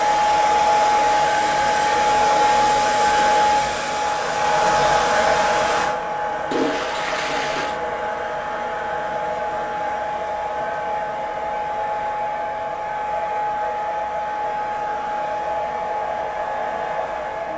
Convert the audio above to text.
(no speech)